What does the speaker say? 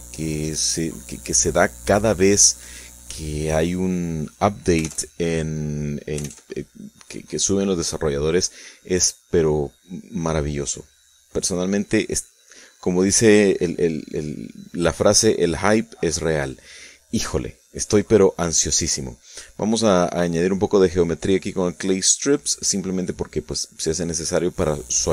que se da cada vez que hay un update que suben los desarrolladores es pero maravilloso. Personalmente, como dice la frase, el hype es real. Híjole, estoy pero ansiosísimo. Vamos a añadir un poco de geometría aquí con el Clay Strips, simplemente porque pues se hace necesario para